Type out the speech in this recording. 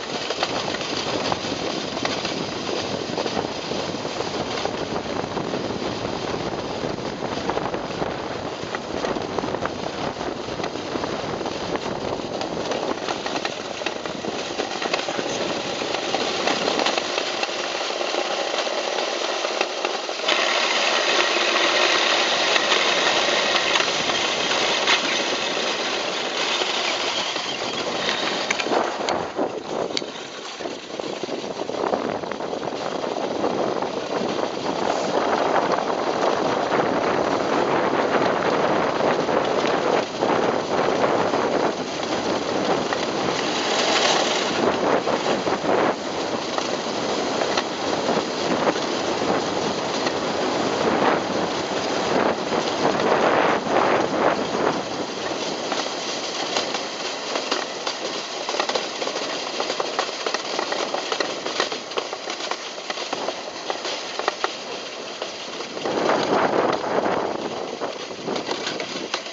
(no speech)